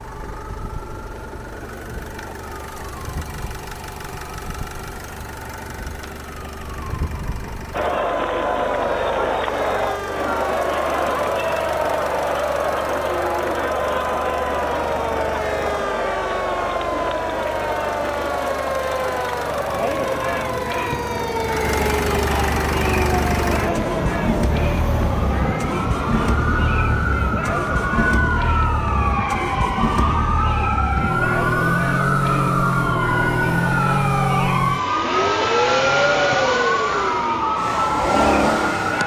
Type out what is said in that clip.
(no speech)